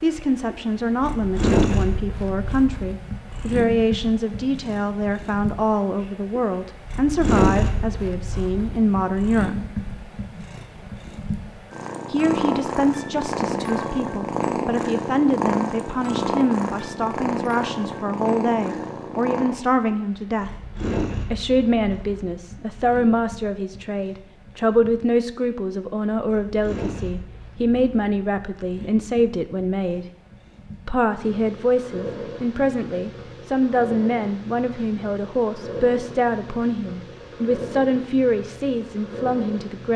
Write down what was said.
These conceptions are not limited to one people or country. With variations of detail, they are found all over the world, and survive, as we have seen, in modern Europe. Here he dispensed justice to his people, but if he offended them, they punished him by stopping his rations for a whole day, or even starving him to death. A shrewd man of business, a thorough master of his trade, troubled with no scruples of honor or of delicacy, he made money rapidly and saved it when made. Path he heard voices, and presently some dozen men, one of whom held a horse, burst out upon him, and with sudden fury seized and flung him to the ground.